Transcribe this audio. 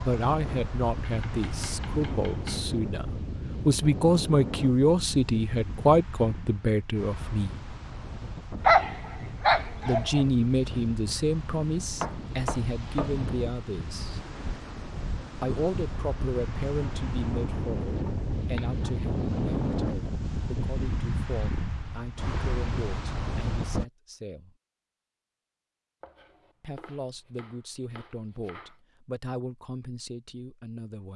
But I had not had these scruples sooner, was because my curiosity had quite got the better of me. The genie made him the same promise as he had given the others. I ordered proper apparel to be made for her, and after having married her according to form, I took her on board and we set sail. I have lost the goods you had on board, but I will compensate you another way.